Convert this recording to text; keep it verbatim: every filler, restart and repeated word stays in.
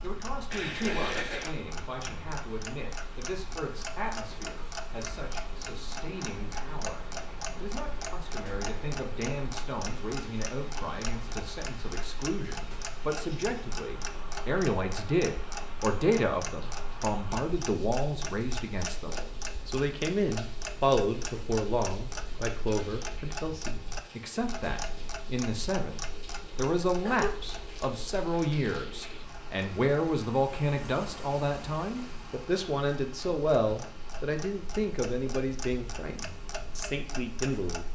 The cost doing too much explaining if I should have to admit that this Earth's atmosphere has such sustaining power. It is not customary to think of damned stones raising an outcry against a sentence of exclusion, but subjectively, aerolites did, or data of them, bombarded the walls raised against them. So they came in, followed before long by Clover and Elsie. Except that, in the seven, there was a lapse of several years. And where was the volcanic dust all that time? But this one ended so well that I didn't think of anybody's being frightened. Saintly invalid.